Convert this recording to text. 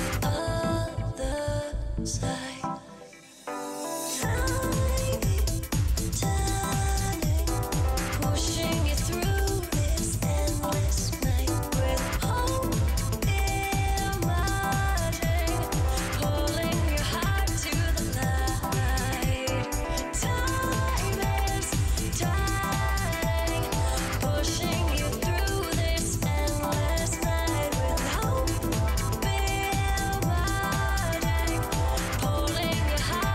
(no speech)